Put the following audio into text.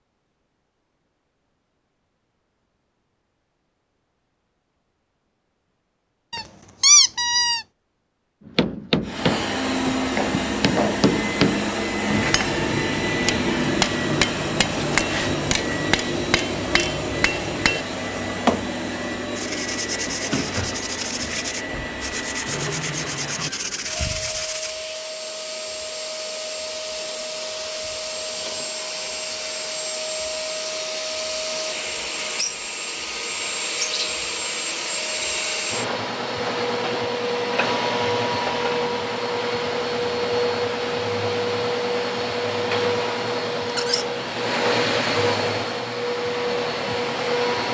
(no speech)